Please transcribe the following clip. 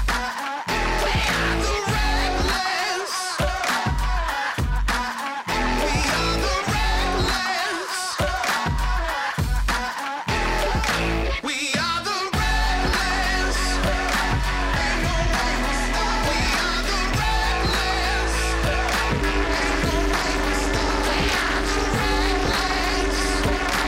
(no speech)